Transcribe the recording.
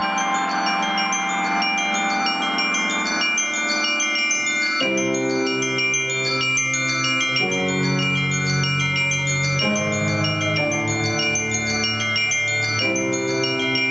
(no speech)